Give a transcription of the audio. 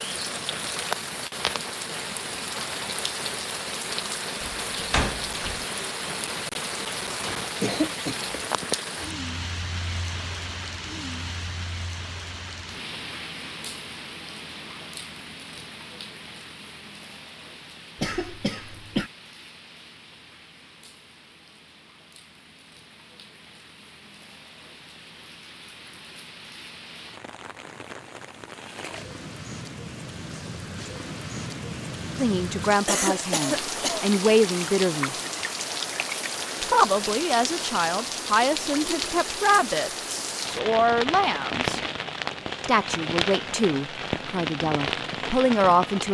Clinging to Grandpapa's hand and wailing bitterly. Probably, as a child, Hyacinth had kept rabbits or lambs. Statue will wait too, cried Adela, pulling her off into